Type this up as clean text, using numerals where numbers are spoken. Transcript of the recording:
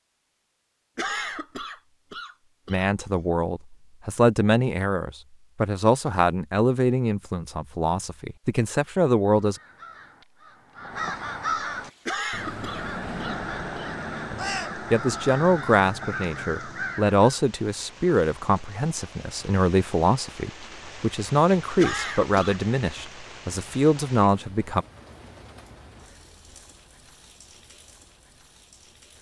Man to the world has led to many errors, but has also had an elevating influence on philosophy. The conception of the world as Yet this general grasp of nature led also to a spirit of comprehensiveness in early philosophy, which has not increased but rather diminished as the fields of knowledge have become